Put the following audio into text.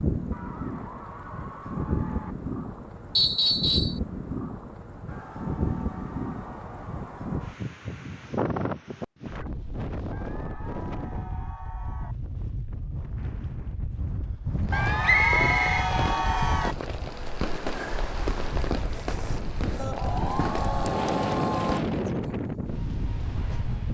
(no speech)